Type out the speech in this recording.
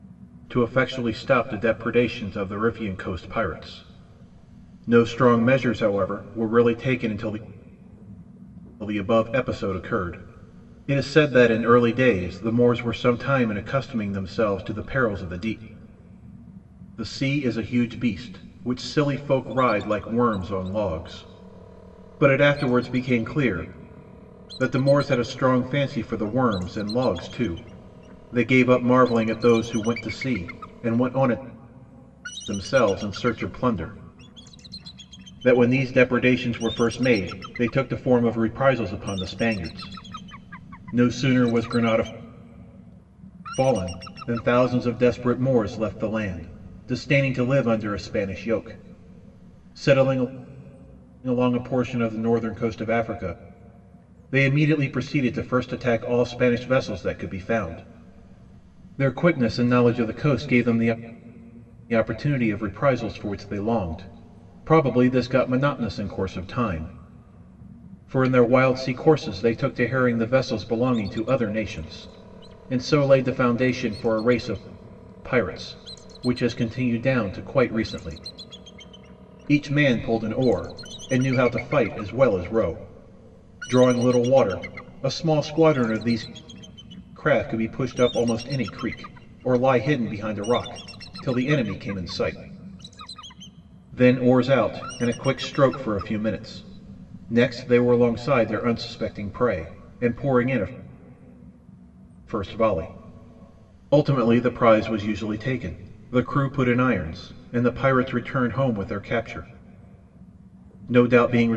to effectually stop the depredations of the Riffian coast pirates. No strong measures, however, were really taken until the above episode occurred. It is said that in early days the Moors were some time in accustoming themselves to the perils of the deep. The sea is a huge beast, which silly folk ride like worms on logs. But it afterwards became clear that the Moors had a strong fancy for the worms and logs too. They gave up marveling at those who went to sea, and went on it themselves in search of plunder. That when these depredations were first made, they took the form of reprisals upon the Spaniards. No sooner was Granada fallen than thousands of desperate Moors left the land, disdaining to live under a Spanish yoke. Settling along a portion of the northern coast of Africa, they immediately proceeded to first attack all Spanish vessels that could be found. Their quickness and knowledge of the coast gave them the opportunity of reprisals for which they longed. Probably this got monotonous in course of time, for in their wild sea courses they took to harrying the vessels belonging to other nations, and so laid the foundation for a race of pirates, which has continued down to quite recently. Each man pulled an oar, and knew how to fight as well as row. Drawing little water, a small squadron of these craft could be pushed up almost any creek, or lie hidden behind a rock, till the enemy came in sight. Then oars out, and a quick stroke for a few minutes. Next they were alongside their unsuspecting prey, and pouring in a first volley. Ultimately the prize was usually taken, the crew put in irons, and the pirates returned home with their capture, no doubt being